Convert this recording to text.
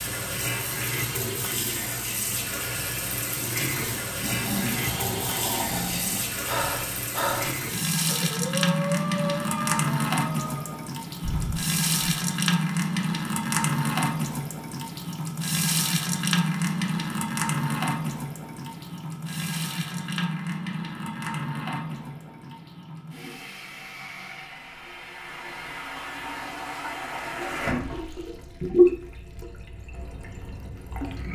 (no speech)